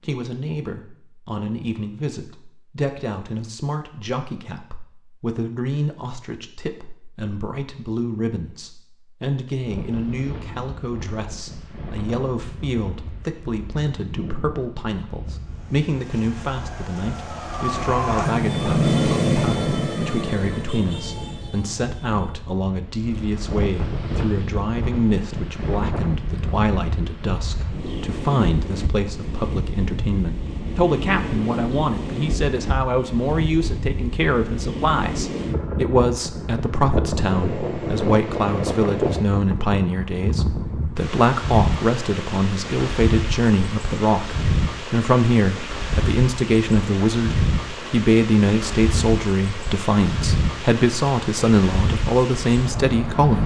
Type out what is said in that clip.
He was a neighbor on an evening visit, decked out in a smart jockey cap with a green ostrich tip and bright blue ribbons, and gay in a new calico dress, a yellow field thickly planted to purple pineapples. Making the canoe fast for the night, we strung our baggage baskets on the paddle, which we carried between us, and set out along a devious way through a driving mist which blackened the twilight into dusk, to find this place of public entertainment. I told the captain what I wanted, but he said as how I was more use at taking care of his supplies. It was at the Prophet's Town, as White Cloud's village was known in pioneer days, that Black Hawk rested upon his ill-fated journey up the rock, and from here, at the instigation of the wizard, he bade the United States soldiery defiance, had besought his son-in-law to follow the same steady calling.